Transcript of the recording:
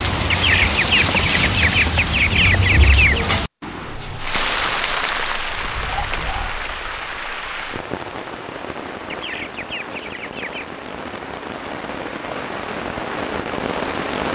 (no speech)